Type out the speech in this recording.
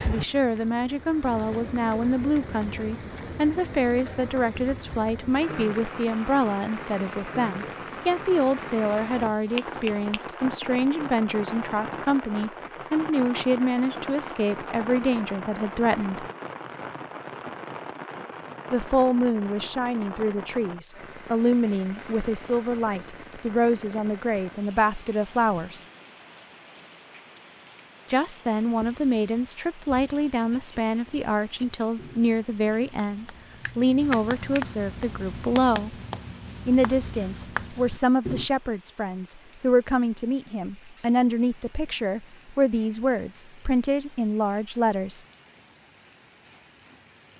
To be sure, the Magic Umbrella was now in the Blue Country, and the fairies that directed its flight might be with the umbrella instead of with them. Yet the old sailor had already experienced some strange adventures in Trot's company, and knew she had managed to escape every danger that had threatened. The full moon was shining through the trees, illumining with a silver light the roses on the grave and the basket of flowers. Just then one of the maidens tripped lightly down the span of the arch until near the very end, leaning over to observe the group below. In the distance were some of the shepherd's friends who were coming to meet him, and underneath the picture were these words, printed in large letters: